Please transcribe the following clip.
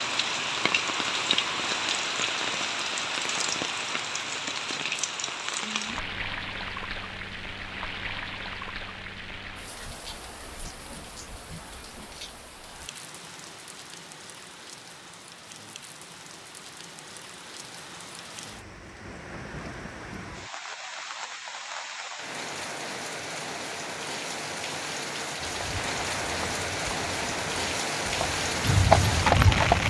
(no speech)